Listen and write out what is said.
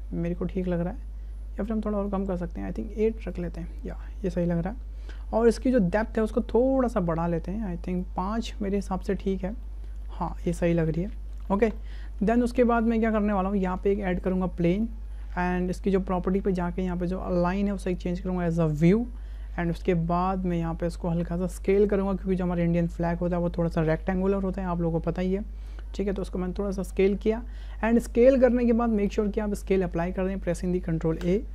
मेरे को ठीक लग रहा है, या फिर हम थोड़ा और कम कर सकते हैं, आई थिंक 8 रख लेते हैं, या ये सही लग रहा है। और इसकी जो डेप्थ है उसको थोड़ा सा बढ़ा लेते हैं, आई थिंक 5 मेरे हिसाब से ठीक है, हाँ ये सही लग रही है। ओके, देन उसके बाद मैं क्या करने वाला हूँ, यहाँ पे एक ऐड करूँगा प्लेन, एंड इसकी जो प्रॉपर्टी पे जाके यहाँ पे जो अलाइन है उसे चेंज करूँगा एज अ व्यू, एंड उसके बाद मैं यहाँ पे इसको हल्का सा स्केल करूँगा, क्योंकि जो हमारा इंडियन फ्लैग होता है वो थोड़ा सा रेक्टेंगुलर होता है, आप लोगों को पता ही है, ठीक है। तो उसको मैंने थोड़ा सा स्केल किया, एंड स्केल करने के बाद मेक श्योर कि आप स्केल अप्लाई कर दें, प्रेसिंग दी Ctrl A।